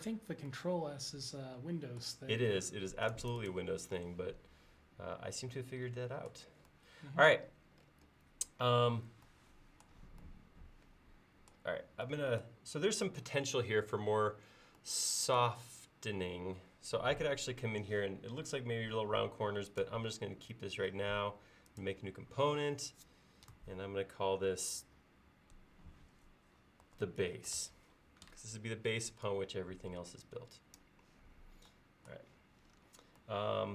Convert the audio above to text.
I think the Control-S is a Windows thing. It is. It is absolutely a Windows thing, but I seem to have figured that out. All right. All right. So there's some potential here for more softening. So I could actually come in here, and it looks like maybe little round corners, but I'm just going to keep this right now and make a new component, and I'm going to call this the base. This would be the base upon which everything else is built. All right.